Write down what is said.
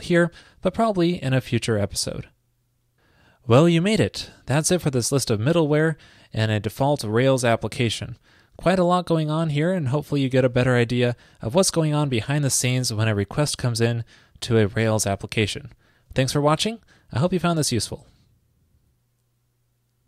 here, but probably in a future episode. Well, you made it. That's it for this list of middleware and a default Rails application. Quite a lot going on here, and hopefully you get a better idea of what's going on behind the scenes when a request comes in to a Rails application. Thanks for watching. I hope you found this useful.